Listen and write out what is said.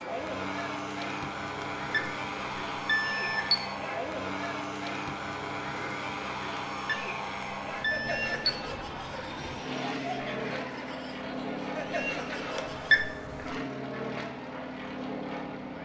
(no speech)